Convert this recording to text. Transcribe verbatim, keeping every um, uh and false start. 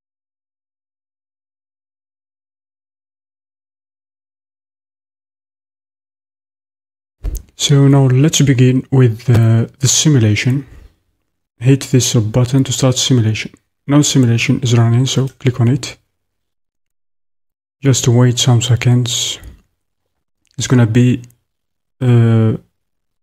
So now let's begin with the, the simulation. Hit this button to start simulation. Now the simulation is running, so click on it. Just wait some seconds. It's gonna be uh,